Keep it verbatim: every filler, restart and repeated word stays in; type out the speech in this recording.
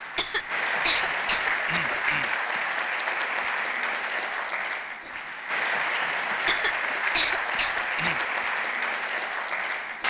(no speech)